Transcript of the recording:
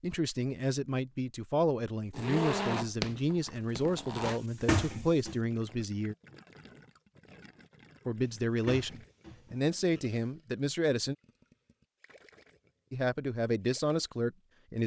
interesting as it might be to follow at length the numerous phases of ingenious and resourceful development that took place during those busy years, forbids their relation, and then say to him that Mr. Edison happened to have a dishonest clerk